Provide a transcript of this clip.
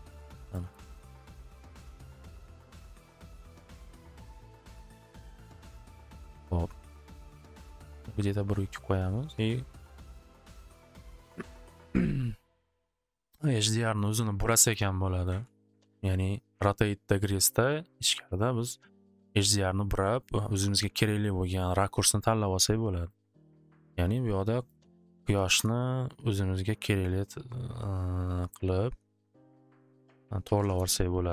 Sana. Hop. Где-то bruki qo'yamiz. HDRni o'zini burasa ekan bo'ladi. Ya'ni rotate degreesda ichkarida biz HDRni burab, o'zimizga kerakli bo'lgan rakursni tanlab olsak bo'ladi. Ya'ni bu yoqda quyoshni o'zimizga kerakli qilib to'g'rilab olsak bo'ladi.